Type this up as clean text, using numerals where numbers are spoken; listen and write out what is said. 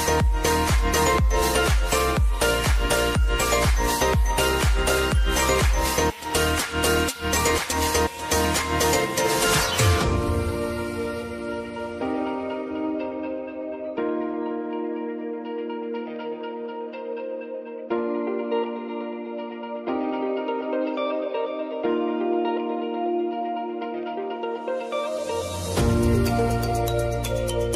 (no speech)